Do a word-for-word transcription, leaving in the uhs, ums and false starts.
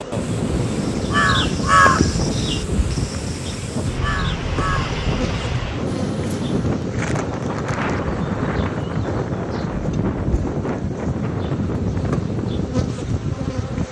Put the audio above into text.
(no speech)